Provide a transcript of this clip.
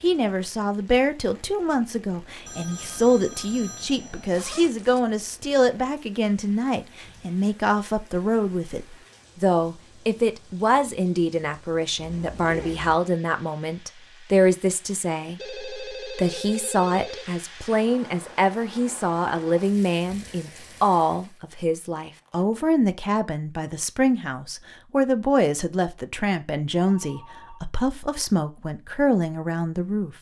He never saw the bear till 2 months ago, and he sold it to you cheap because he's a-going to steal it back again tonight and make off up the road with it." Though, if it was indeed an apparition that Barnaby held in that moment, there is this to say, that he saw it as plain as ever he saw a living man in all of his life. Over in the cabin by the spring house, where the boys had left the tramp and Jonesy, a puff of smoke went curling around the roof.